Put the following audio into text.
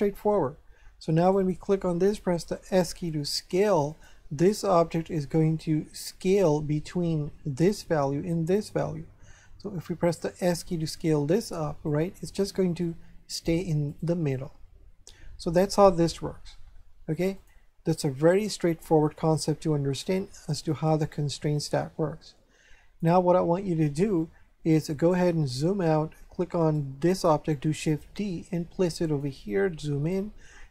straightforward. So now when we click on this, press the S key to scale, this object is going to scale between this value and this value. So if we press the S key to scale this up, right, it's just going to stay in the middle. So that's how this works. Okay, that's a very straightforward concept to understand as to how the constraint stack works. Now what I want you to do is go ahead and zoom out, click on this object, do Shift D and place it over here, zoom in,